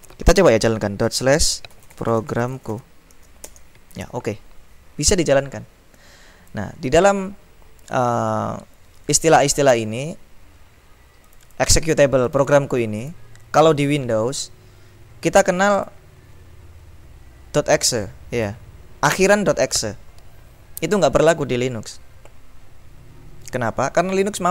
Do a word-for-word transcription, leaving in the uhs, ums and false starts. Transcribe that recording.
Kita coba ya jalankan dot slash programku. Ya, oke. Okay. Bisa dijalankan. Nah, di dalam istilah-istilah uh, ini, executable programku ini, kalau di Windows kita kenal .exe, ya, akhiran .exe. Itu nggak berlaku di Linux. Kenapa? Karena Linux